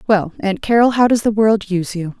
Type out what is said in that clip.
Well, Aunt Carol, how does the world use you?